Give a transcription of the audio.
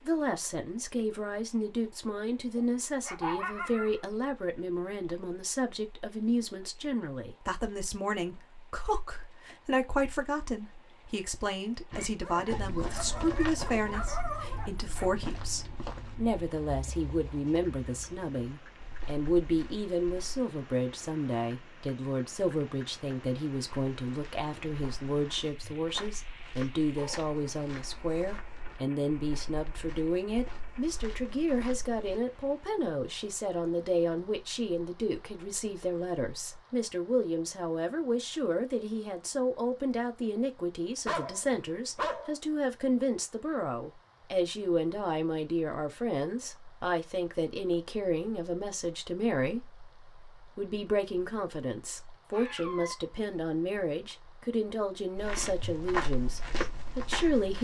The last sentence gave rise in the Duke's mind to the necessity of a very elaborate memorandum on the subject of amusements generally. "Got them this morning. Cook! And I'd quite forgotten," he explained as he divided them with scrupulous fairness into 4 heaps. Nevertheless, he would remember the snubbing, and would be even with Silverbridge some day. Did Lord Silverbridge think that he was going to look after his lordship's horses, and do this always on the square, and then be snubbed for doing it? "Mr. Tregear has got in at Polpenno," she said on the day on which she and the Duke had received their letters. Mr. Williams, however, was sure that he had so opened out the iniquities of the dissenters as to have convinced the borough. As you and I, my dear, are friends, I think that any carrying of a message to Mary would be breaking confidence. Fortune must depend on marriage, could indulge in no such illusions, but surely